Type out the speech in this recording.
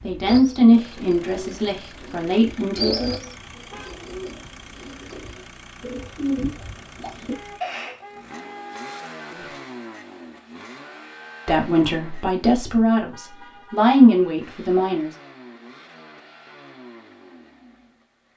They danced in it in dresses licht for late into. That winter by desperadoes, lying in wait for the miners.